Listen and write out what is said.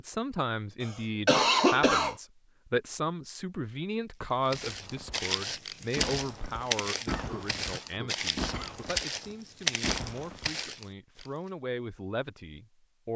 sometimes indeed happens that some supervenient cause of discord may overpower the original amity, but it seems to me more frequently thrown away with levity or